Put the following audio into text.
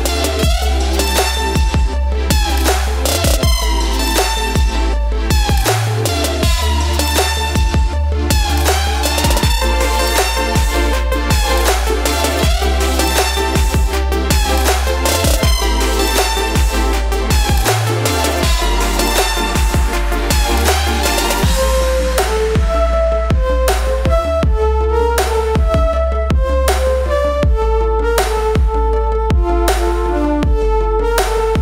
(no speech)